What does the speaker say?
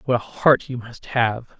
What a heart you must have!